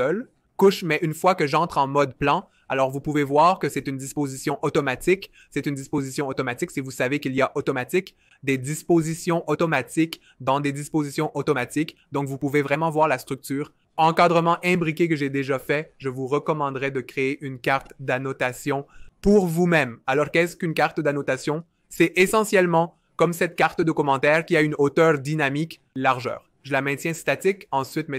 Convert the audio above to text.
couche, mais une fois que j'entre en mode plan, alors vous pouvez voir que c'est une disposition automatique. C'est une disposition automatique si vous savez qu'il y a automatique, des dispositions automatiques dans des dispositions automatiques. Donc, vous pouvez vraiment voir la structure. Encadrement imbriqué que j'ai déjà fait, je vous recommanderais de créer une carte d'annotation pour vous-même. Alors, qu'est-ce qu'une carte d'annotation? C'est essentiellement comme cette carte de commentaires qui a une hauteur dynamique, largeur. Je la maintiens statique, ensuite